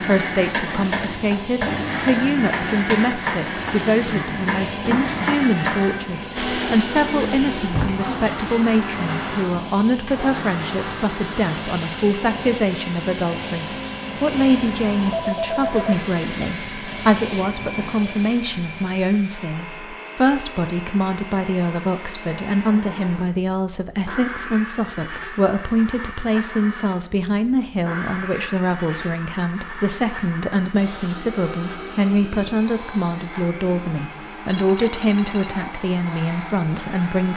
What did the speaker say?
Her estates were confiscated, her eunuchs and domestics devoted to the most inhuman tortures, and several innocent and respectable matrons who were honoured with her friendship suffered death on a false accusation of adultery. What Lady Jane said troubled me greatly, as it was but the confirmation of my own fears. First body, commanded by the Earl of Oxford, and under him by the Earls of Essex and Suffolk, were appointed to place themselves behind the hill on which the rebels were encamped. The second, and most considerable, Henry put under the command of Lord Daubeney, and ordered him to attack the enemy in front and bring